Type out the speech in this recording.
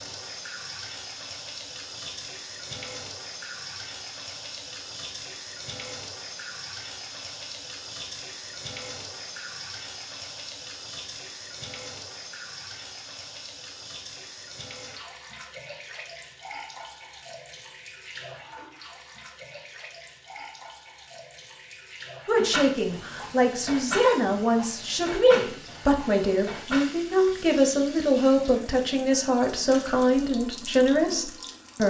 Good shaking, like Susanna once shook me. But, my dear, will you not give us a little hope of touching this heart so kind and generous?